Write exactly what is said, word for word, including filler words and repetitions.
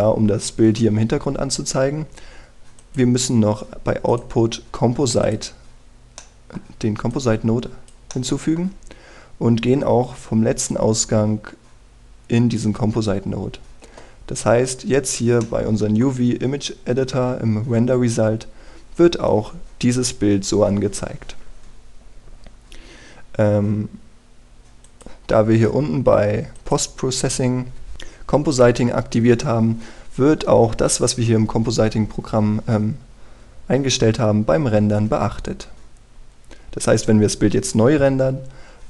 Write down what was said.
um das Bild hier im Hintergrund anzuzeigen. Wir müssen noch bei Output Composite den Composite-Node hinzufügen und gehen auch vom letzten Ausgang in diesen Composite-Node. Das heißt, jetzt hier bei unserem U V Image Editor im Render Result wird auch dieses Bild so angezeigt. Ähm, da wir hier unten bei Post-Processing Compositing aktiviert haben, wird auch das, was wir hier im Compositing-Programm ähm, eingestellt haben, beim Rendern beachtet. Das heißt, wenn wir das Bild jetzt neu rendern,